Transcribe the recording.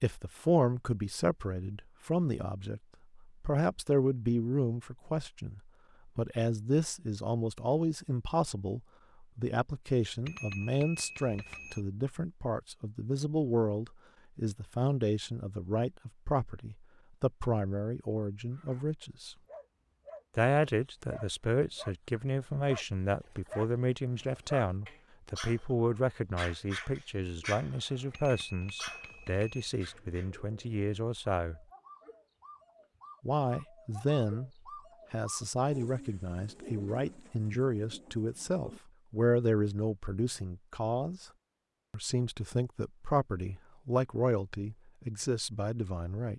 If the form could be separated from the object, perhaps there would be room for question, but as this is almost always impossible, the application of man's strength to the different parts of the visible world is the foundation of the right of property, the primary origin of riches. They added that the spirits had given information that before the mediums left town, the people would recognize these pictures as likenesses of persons there deceased within 20 years or so. Why, then, has society recognized a right injurious to itself, where there is no producing cause? Or seems to think that property, like royalty, exists by divine right.